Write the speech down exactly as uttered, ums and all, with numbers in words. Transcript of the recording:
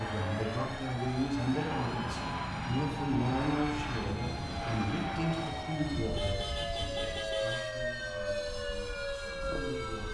their wings and their eyes, and with them lying on shore, and leaped into the cool water.